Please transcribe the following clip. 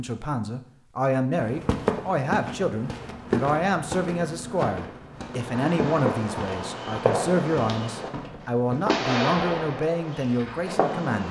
Panzer, I am married, I have children, and I am serving as a squire. If in any one of these ways I can serve your highness, I will not be longer in obeying than your grace and command.